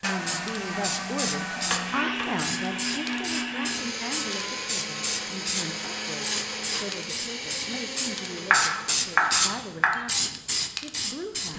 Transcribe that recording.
being thus ordered, I found that instead of dragging angular pictures and turn upwards so that the paper may seem to be lifted upwards by the reinforcement, its blue